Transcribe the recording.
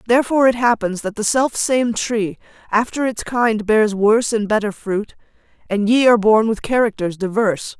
Therefore it happens that the self-same tree, after its kind, bears worse and better fruit, and ye are born with characters diverse.